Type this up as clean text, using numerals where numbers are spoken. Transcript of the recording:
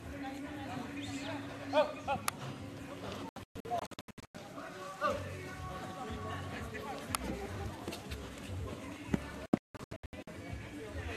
(no speech)